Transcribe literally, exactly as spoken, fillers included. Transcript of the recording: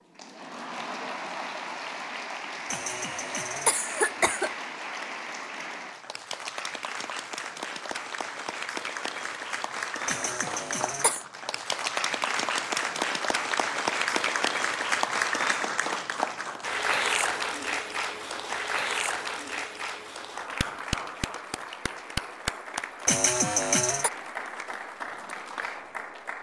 (no speech)